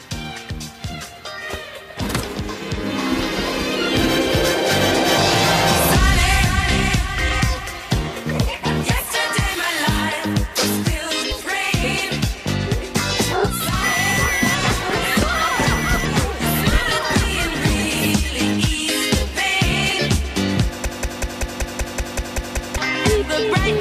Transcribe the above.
(no speech)